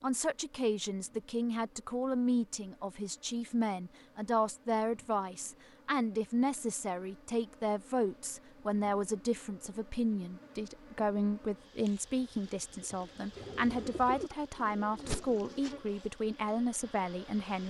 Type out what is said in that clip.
On such occasions the king had to call a meeting of his chief men and ask their advice, and, if necessary, take their votes when there was a difference of opinion. Going within speaking distance of them, and had divided her time after school equally between Eleanor Savelli and Henry